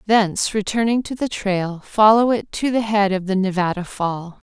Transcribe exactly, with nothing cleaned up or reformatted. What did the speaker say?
Thence, returning to the trail, follow it to the head of the Nevada Fall.